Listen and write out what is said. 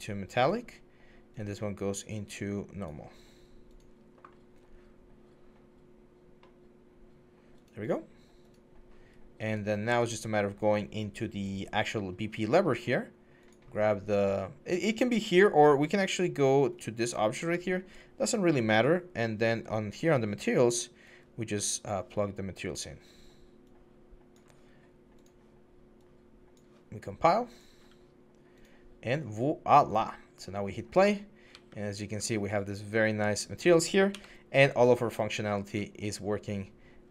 to metallic, and this one goes into normal. There we go. And then now it's just a matter of going into the actual BP lever here. Grab the, it can be here, or we can actually go to this option right here. Doesn't really matter. And then on here on the materials, we just plug the materials in. We compile, and voila. So now we hit play, and as you can see, we have this very nice materials here, and all of our functionality is working